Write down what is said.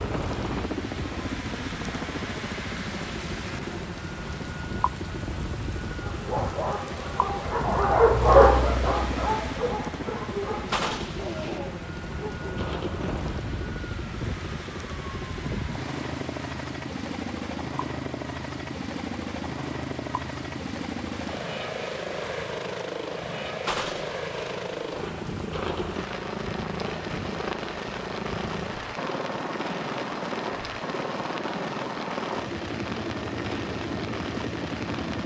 (no speech)